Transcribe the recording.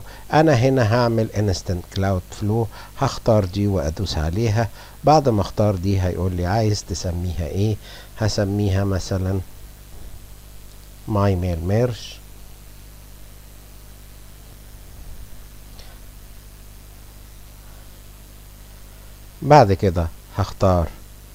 انا هنا هعمل انستنت كلاود فلو، هختار دي وادوس عليها. بعد ما اختار دي هيقول لي عايز تسميها ايه، هسميها مثلا ماي ميل ميرج. بعد كده هختار